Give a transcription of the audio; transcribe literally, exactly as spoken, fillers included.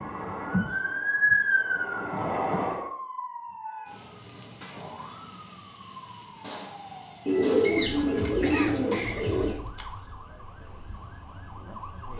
(no speech)